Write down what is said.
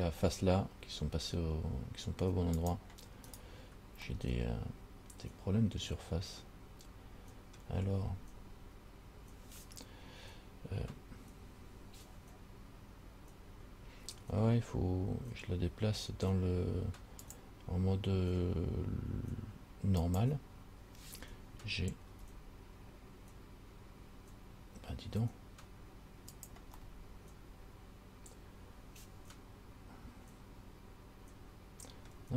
la face là, qui sont passés qui sont pas au bon endroit. J'ai des problèmes de surface. Alors, ah ouais, il faut, je la déplace dans en mode normal. J'ai, ben dis donc.